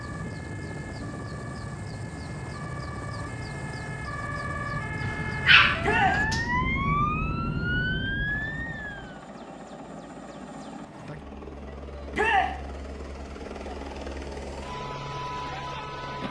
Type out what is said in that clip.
(no speech)